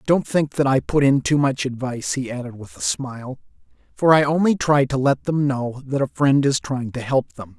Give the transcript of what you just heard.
Don't think that I put in too much advice," he added with a smile, "for I only try to let them know that a friend is trying to help them.